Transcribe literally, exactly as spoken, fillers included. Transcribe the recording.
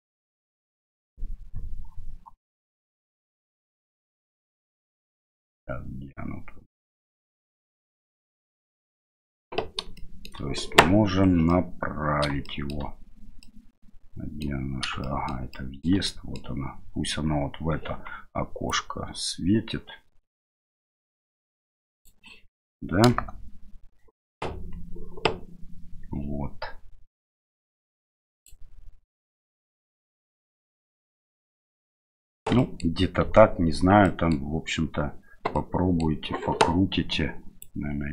Ну, то есть можем направить его. Где наша? Ага, это въезд. Вот она. Пусть она вот в это окошко светит. Да? Вот. Ну, где-то так, не знаю, там, в общем-то, попробуйте, покрутите. Наверное,